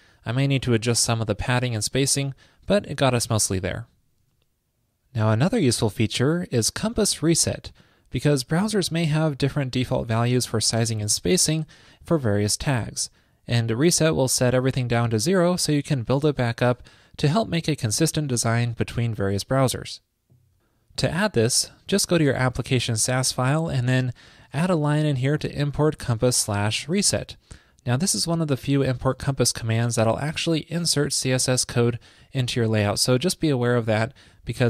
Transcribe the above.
I may need to adjust some of the padding and spacing, but it got us mostly there. Now another useful feature is Compass Reset, because browsers may have different default values for sizing and spacing for various tags, and Reset will set everything down to 0 so you can build it back up to help make a consistent design between various browsers. To add this, just go to your application SAS file and then add a line in here to import compass/reset. Now this is one of the few import compass commands that'll actually insert CSS code into your layout, so just be aware of that because